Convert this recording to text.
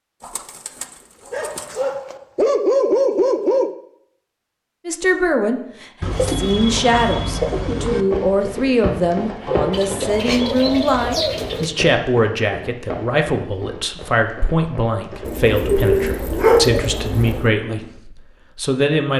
Mr. Berwin has seen shadows, 2 or 3 of them on the sitting room blind. This chap wore a jacket that rifle bullets fired point blank failed to penetrate. This interested me greatly, so that it might